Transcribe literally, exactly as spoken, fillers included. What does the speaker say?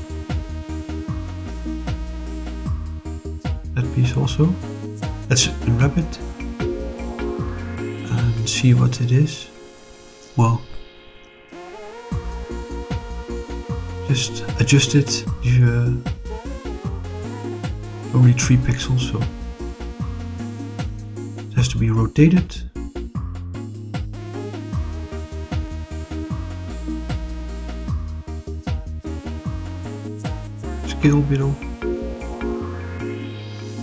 That piece also. Let's unwrap it and see what it is. Well, just adjust it. Uh, only three pixels, so it has to be rotated. Scale below.